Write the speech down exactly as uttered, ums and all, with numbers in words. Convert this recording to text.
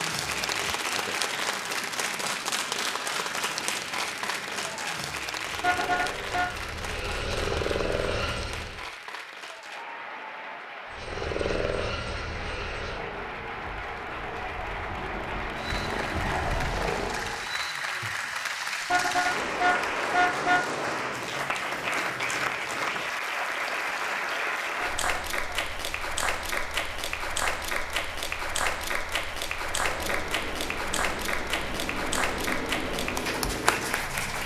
(no speech)